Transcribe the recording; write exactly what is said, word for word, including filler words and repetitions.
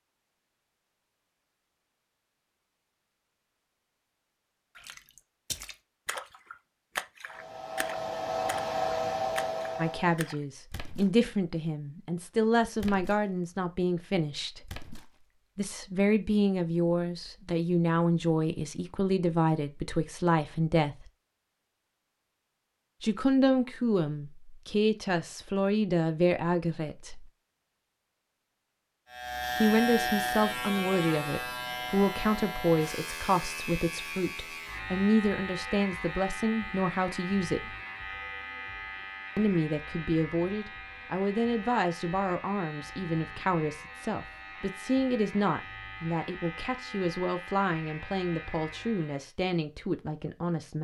My cabbages, indifferent to him, and still less of my gardens not being finished. This very being of yours that you now enjoy is equally divided betwixt life and death. Jucundum quum, caetas florida ver ageret. He renders himself unworthy of it, who will counterpoise its costs with its fruit, and neither understands the blessing nor how to use it. Enemy that could be avoided, I would then advise to borrow arms even of cowardice itself. But seeing it is not, and that it will catch you as well flying and playing the poltroon as standing to it like an honest man,